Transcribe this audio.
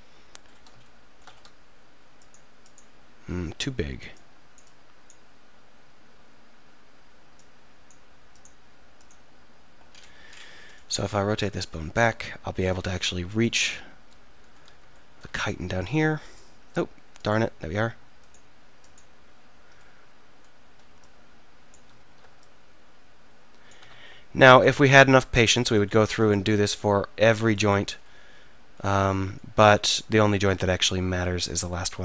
Too big. So if I rotate this bone back, I'll be able to actually reach the chitin down here. Oh, darn it, there we are. Now, if we had enough patience, we would go through and do this for every joint, but the only joint that actually matters is the last one.